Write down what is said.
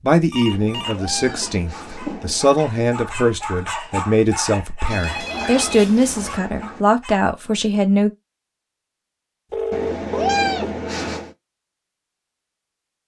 By the evening of the 16th, the subtle hand of Hurstwood had made itself apparent. There stood Mrs. Cutter, locked out, for she had no